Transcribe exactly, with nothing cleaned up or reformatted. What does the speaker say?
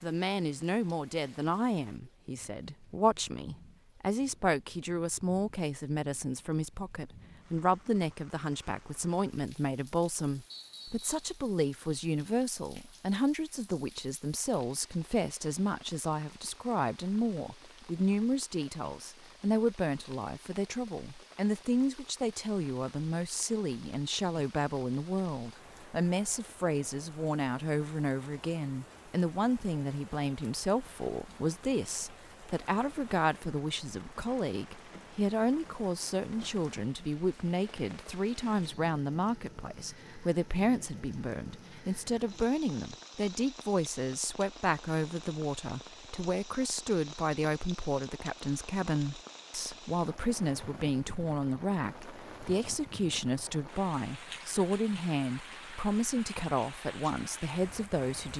"The man is no more dead than I am," he said. "Watch me." As he spoke, he drew a small case of medicines from his pocket and rubbed the neck of the hunchback with some ointment made of balsam. But such a belief was universal, and hundreds of the witches themselves confessed as much as I have described and more, with numerous details, and they were burnt alive for their trouble. And the things which they tell you are the most silly and shallow babble in the world, a mess of phrases worn out over and over again. And the one thing that he blamed himself for was this, that out of regard for the wishes of a colleague, he had only caused certain children to be whipped naked three times round the marketplace where their parents had been burned, instead of burning them. Their deep voices swept back over the water to where Chris stood by the open port of the captain's cabin. While the prisoners were being torn on the rack, the executioner stood by, sword in hand, promising to cut off at once the heads of those who did